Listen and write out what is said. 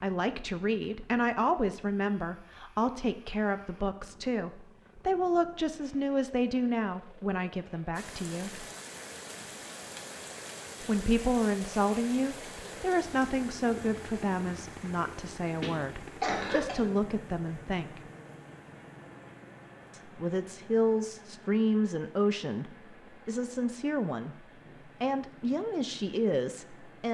I like to read, and I always remember I'll take care of the books too. They will look just as new as they do now when I give them back to you. When people are insulting you, there is nothing so good for them as not to say a word, just to look at them and think. With its hills, streams, and ocean, is a sincere one. And young as she is,